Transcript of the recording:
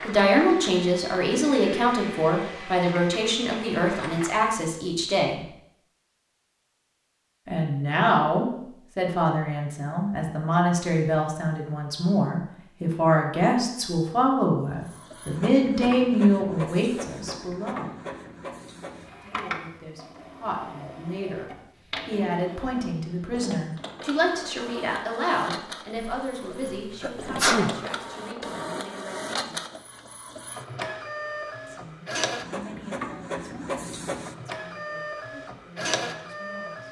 The diurnal changes are easily accounted for by the rotation of the Earth on its axis each day. "And now," said Father Anselm, as the monastery bell sounded once more, "if our guests will follow us, the midday meal awaits us below. There's hot later," he added, pointing to the prisoner. She liked to read out aloud, and if others were busy, she would pass the extracts to read to them and make